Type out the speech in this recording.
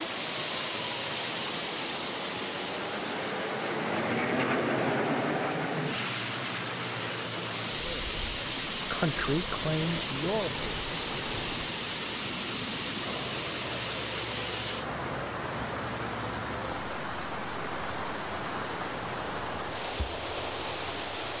Country claims your home.